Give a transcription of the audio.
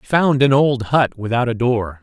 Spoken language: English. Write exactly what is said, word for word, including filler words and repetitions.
Found an old hut without a door.